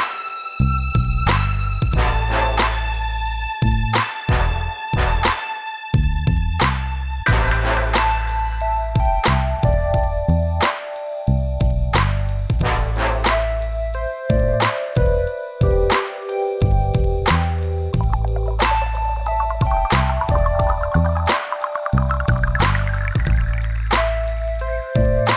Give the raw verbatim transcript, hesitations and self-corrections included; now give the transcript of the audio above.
(no speech)